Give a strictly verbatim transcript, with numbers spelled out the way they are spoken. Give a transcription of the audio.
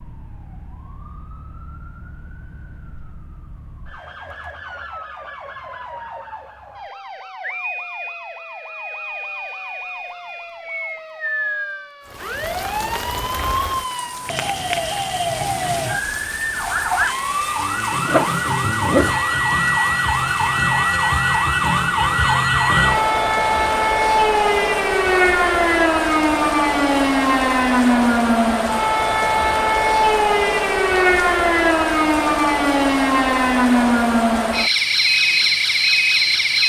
(no speech)